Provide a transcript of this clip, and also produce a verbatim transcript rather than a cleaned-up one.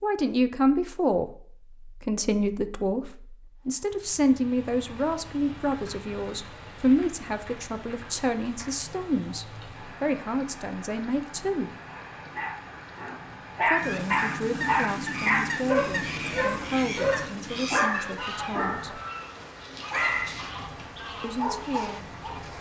"Why didn't you come before?" continued the Dwarf, "instead of sending me those rascally brothers of yours, for me to have the trouble of turning into stones? Very hard stones they make, too." Shuddering, he drew the flask from his girdle and hurled it into the centre of the torrent. It was into the air.